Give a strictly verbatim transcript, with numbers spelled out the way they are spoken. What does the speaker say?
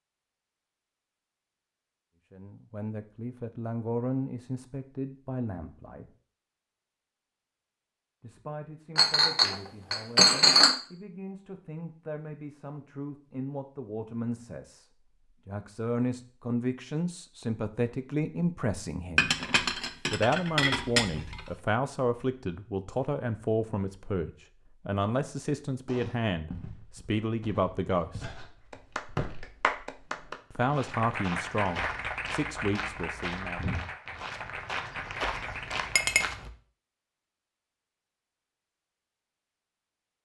When the cliff at Llangorren is inspected by lamplight. Despite its improbability, however, he begins to think there may be some truth in what the waterman says, Jack's earnest convictions sympathetically impressing him. Without a moment's warning, a fowl so afflicted will totter and fall from its perch, and unless assistance be at hand, speedily give up the ghost. The fowl is hearty and strong. Six weeks will see him out.